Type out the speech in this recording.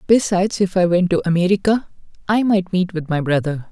Besides, if I went to America, I might meet with my brother.